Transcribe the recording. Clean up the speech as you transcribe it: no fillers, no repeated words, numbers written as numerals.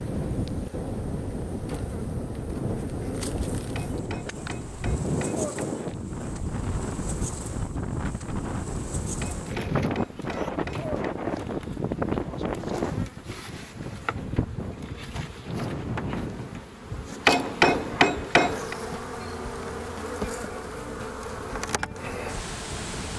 (no speech)